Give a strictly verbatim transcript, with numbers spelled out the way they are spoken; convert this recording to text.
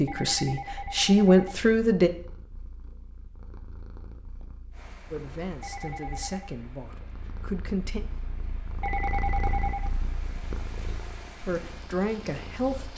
secrecy. She went through the day, advanced into the second bottle, could contain her, drank a health